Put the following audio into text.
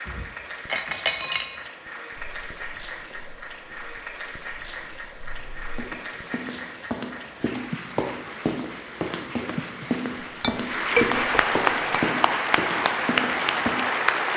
(no speech)